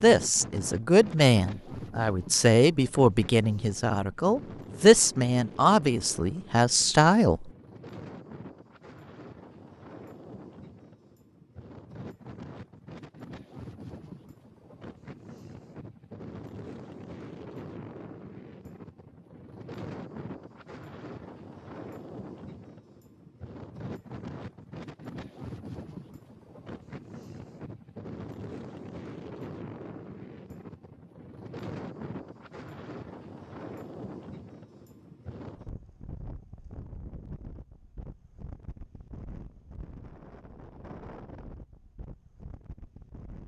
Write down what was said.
This is a good man, I would say before beginning his article. This man obviously has style.